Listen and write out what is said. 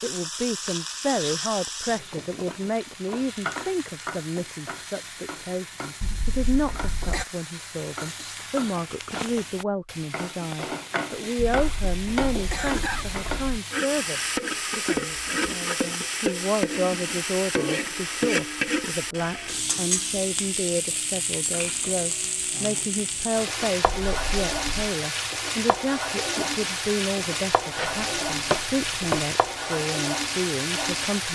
It will be some very hard pressure that would make me even think of submitting to such dictation. He did not get up when he saw them, though Margaret could read the welcome in his eyes. But we owe her many thanks for her kind service. He was rather disorderly, to be sure, with a black, unshaven beard of several days' growth, making his pale face look yet paler, and a jacket which would have been all the better to catch him. Suit turned out to be and being to accompany